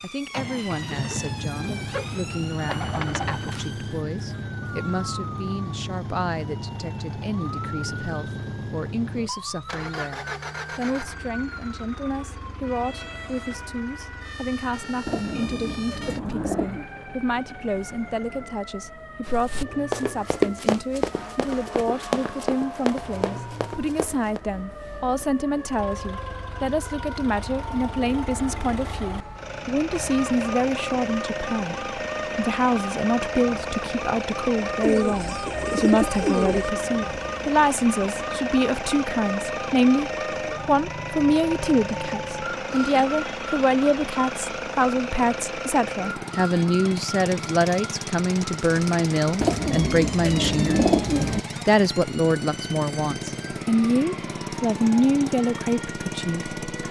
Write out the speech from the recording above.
"I think everyone has," said John, looking around on his apple-cheeked boys. It must have been a sharp eye that detected any decrease of health or increase of suffering there. Then with strength and gentleness he wrought with his tools, having cast nothing into the heat but the pigskin. With mighty blows and delicate touches he brought thickness and substance into it until the board lifted him from the flames. Putting aside, then, all sentimentality, let us look at the matter in a plain business point of view. The winter season is very short in Japan, and the houses are not built to keep out the cold very well, as you must have already perceived. The licenses should be of two kinds, namely, one for mere utility cats, and the other for valuable cats, household pets, etc. Have a new set of Luddites coming to burn my mill and break my machinery? That is what Lord Luxmore wants. And you will have a new yellow grape to produce.